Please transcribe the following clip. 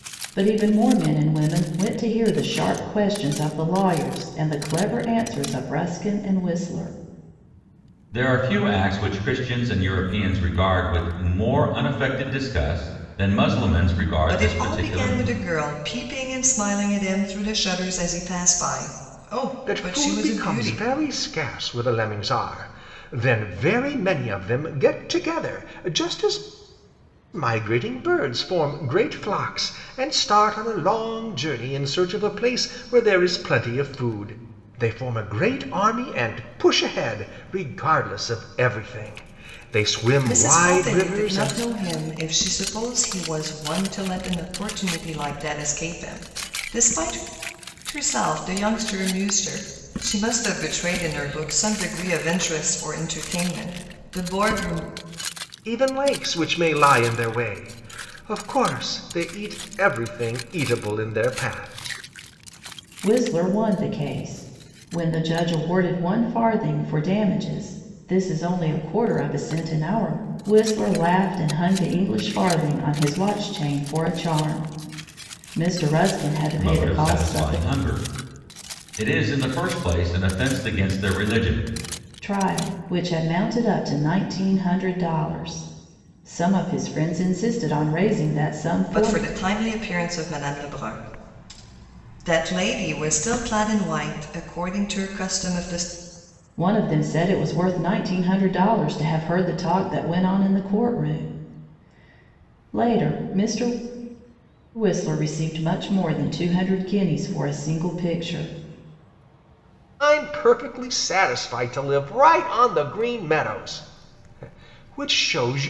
But even more men and women went to hear the sharp questions of the lawyers and the clever answers of Ruskin and Whistler. There are few acts which Christians and Europeans regard with more unaffected disgust than Muslimans regard this particular. But it all began with a girl peeping and smiling at him through the shutters as he passed by. Oh, but she was becomes very scarce where the lemmings are. Then very many of them get together, just as migrating birds form great flocks and start on a long journey in search of a place where there is plenty of food. They form a great army and push ahead, regardless of everything. They swim wide rivers. Mrs. Hawthorne did not know him if she supposed he was one to let an opportunity like that escape him. Despite herself, the youngster amused her. She must have betrayed in her look some degree of interest or entertainment. The boardroom. Even lakes which may lie in their way. Of course, they eat everything eatable in their path. Whistler won the case. When the judge awarded 1 farthing for damages, this is only 1/4 cent an hour, Whistler laughed and hung the English farthing on his watch chain for a charm. Mr. Ruskin had to pay the cost of it. Hunger. It is, in the first place, an offense against their religion. Trial, which had mounted up to $1,900. Some of his friends insisted on raising that sum but for the timely appearance of Madame Lebrun. That lady was still clad in white, according to her custom of the... One of them said it was worth $1,900 to have heard the talk that went on in the courtroom. Later, Mr. Whistler received much more than 200 guineas for a single picture. I'm perfectly satisfied to live right on the Green Meadows, which shows